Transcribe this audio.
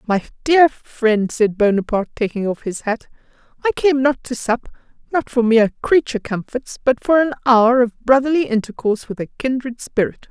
"My dear friend," said Bonaparte, taking off his hat, "I came not to sup, not for mere creature comforts, but for an hour of brotherly intercourse with a kindred spirit."